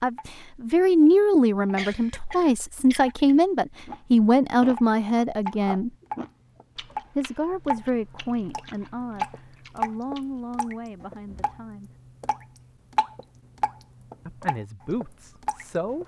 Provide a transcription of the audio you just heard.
I've very nearly remembered him twice since I came in, but he went out of my head again. His garb was very quaint and odd, a long, long way behind the time. And his boots, so